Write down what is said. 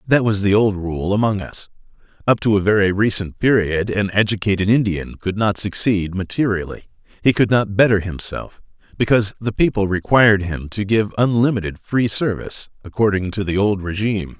That was the old rule among us. Up to a very recent period, an educated Indian could not succeed materially. He could not better himself, because the people required him to give unlimited free service according to the old regime.